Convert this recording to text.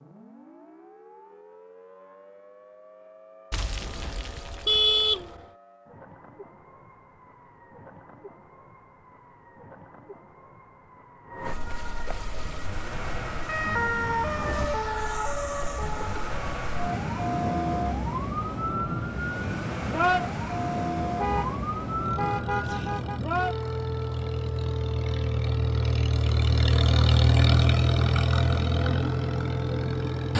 (no speech)